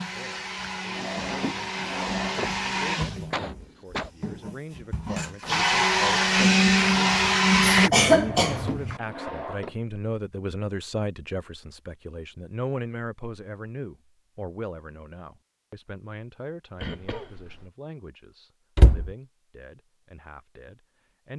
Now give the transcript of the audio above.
A range of requirements. Some sort of accident, but I came to know that there was another side to Jefferson's speculation that no one in Mariposa ever knew, or will ever know now. I spent my entire time in the acquisition of languages, living, dead, and half-dead,